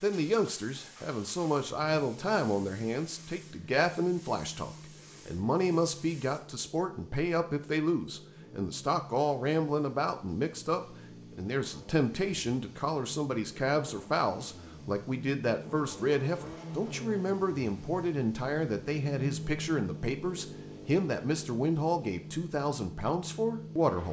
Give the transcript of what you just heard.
Then the youngsters, having so much idle time on their hands, take to gaffing and flash talk, and money must be got to sport and pay up if they lose, and the stock all rambling about and mixed up, and there's the temptation to collar somebody's calves or fowls, like we did that first red heifer. Don't you remember the imported entire that they had his picture in the papers? Him that Mr. Windhall gave £2,000 for? Waterhole.